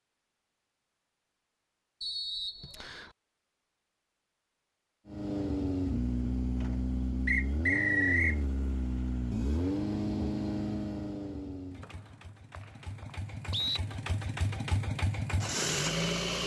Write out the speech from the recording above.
(no speech)